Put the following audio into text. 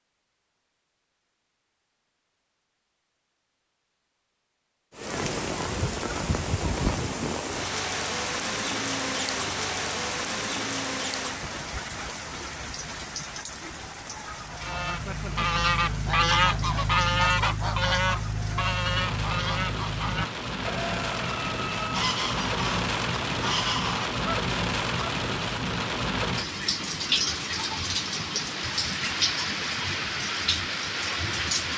(no speech)